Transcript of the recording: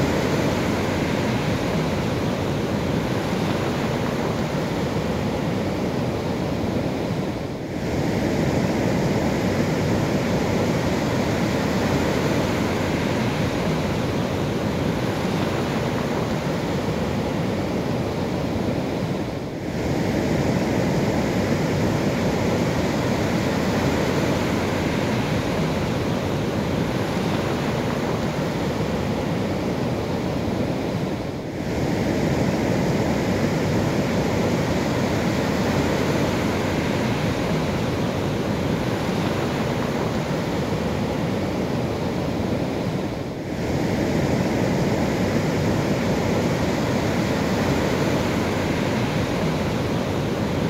(no speech)